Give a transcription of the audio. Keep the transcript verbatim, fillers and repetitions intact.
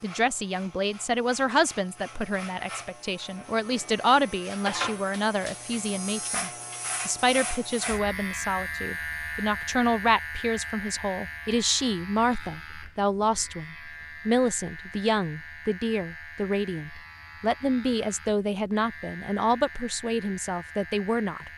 The dressy young blade said it was her husband's that put her in that expectation, or at least it ought to be, unless she were another Ephesian matron. The spider pitches her web in the solitude. The nocturnal rat peers from his hole. It is she, Martha, thou lost one. Millicent, the young, the dear, the radiant. Let them be as though they had not been, and all but persuade himself that they were not,